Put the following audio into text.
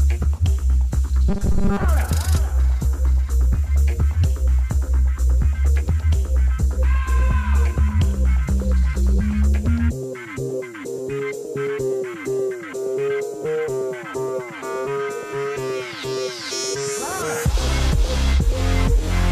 (no speech)